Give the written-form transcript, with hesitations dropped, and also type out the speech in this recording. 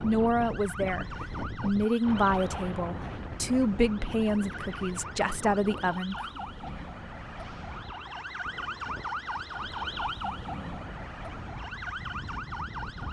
Nora was there, knitting by a table, 2 big pans of cookies just out of the oven.